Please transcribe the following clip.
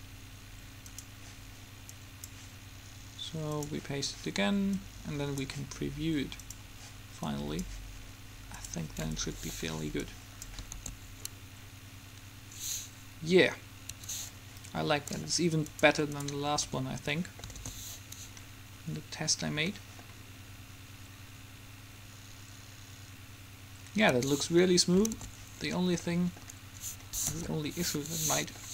So we paste it again, and then we can preview it. Finally, I think then it should be fairly good. Yeah, I like that. It's even better than the last one, I think. The test I made. Yeah, that looks really smooth. The only issue that might